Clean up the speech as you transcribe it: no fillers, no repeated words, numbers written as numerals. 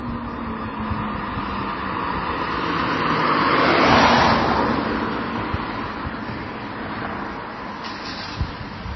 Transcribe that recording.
(no speech)